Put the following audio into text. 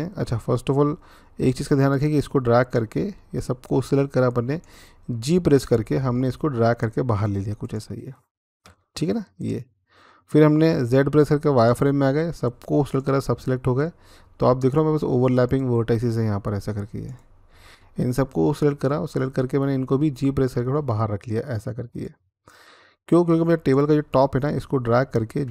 अच्छा, first of all एक चीज़ का ध्यान रखें कि इसको ड्रैग करके ये सबको सिलेक्ट करा अपन ने, जी प्रेस करके हमने इसको ड्रैग करके बाहर ले लिया, कुछ ऐसा ही है, ठीक है ना। ये फिर हमने जेड प्रेस करके वायर फ्रेम में आ गए, सबको सिलेक्ट करा, सब सिलेक्ट हो गए। तो आप देख रहे हो मेरे पास ओवरलैपिंग वर्टिसेस है यहाँ पर ऐसा करके, ये इन सबको सिलेक्ट करा और सिलेक्ट करके मैंने इनको भी जी प्रेस करके थोड़ा बाहर रख लिया ऐसा करके। ये क्यों? क्योंकि मेरे टेबल का जो टॉप है ना, इसको ड्रैग करके